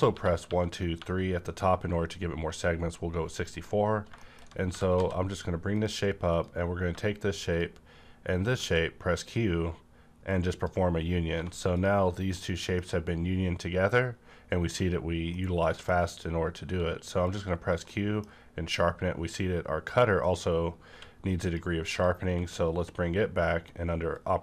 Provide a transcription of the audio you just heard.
also press 1, 2, 3 at the top in order to give it more segments. We'll go with 64. And so I'm just going to bring this shape up, and we're going to take this shape and this shape, press Q, and just perform a union. So now these two shapes have been unioned together, and we see that we utilized fast in order to do it. So I'm just going to press Q and sharpen it. We see that our cutter also needs a degree of sharpening, so let's bring it back, and under